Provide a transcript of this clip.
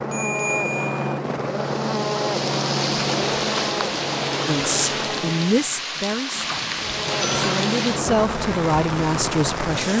In this very spot, surrendered itself to the riding master's pressure,